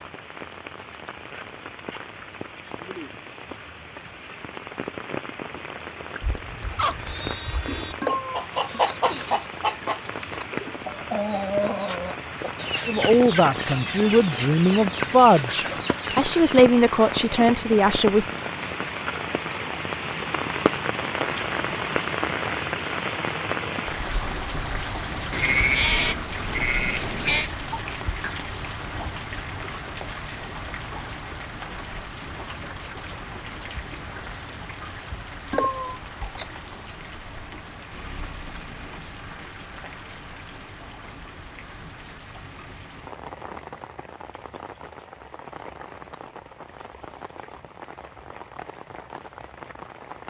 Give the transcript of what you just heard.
All that country were dreaming of fudge. As she was leaving the court, she turned to the usher with...